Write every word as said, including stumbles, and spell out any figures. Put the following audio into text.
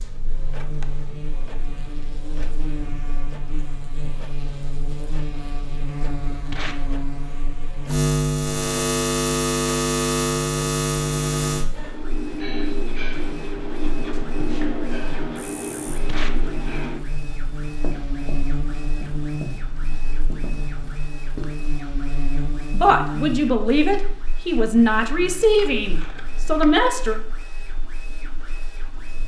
But, would you believe it? He was not receiving. So the master